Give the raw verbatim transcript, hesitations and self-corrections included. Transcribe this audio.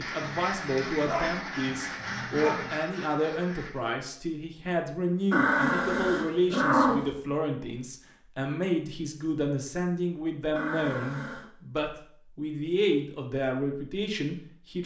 advisable to attempt this or any other enterprise till he had renewed amicable relations with the Florentines, and made his good understanding with them known; but with the aid of their reputation he